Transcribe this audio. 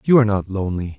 You are not lonely.